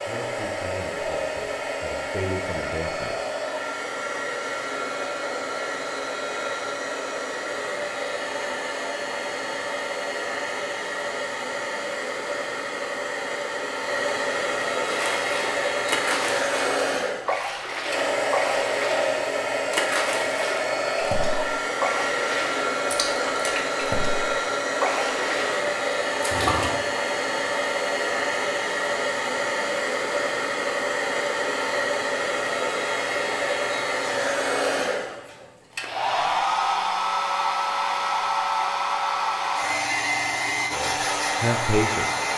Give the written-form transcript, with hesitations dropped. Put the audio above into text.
Faded from the distance. Have patience.